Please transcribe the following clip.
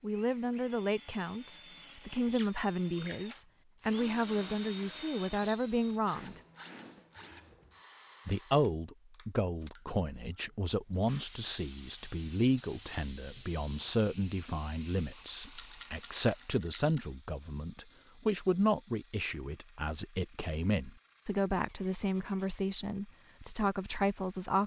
We lived under the late Count, the kingdom of heaven be his, and we have lived under you too, without ever being wronged. The old gold coinage was at once decised to be legal tender beyond certain defined limits, except to the central government, which would not reissue it as it came in. To go back to the same conversation, to talk of trifles is awkward.